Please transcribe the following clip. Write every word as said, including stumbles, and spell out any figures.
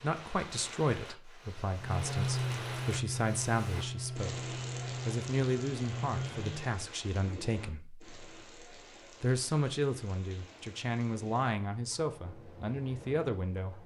"Not quite destroyed it," replied Constance, though she sighed sadly as she spoke, as if nearly losing heart for the task she had undertaken. "There is so much ill to undo." Mister Channing was lying on his sofa, underneath the other window,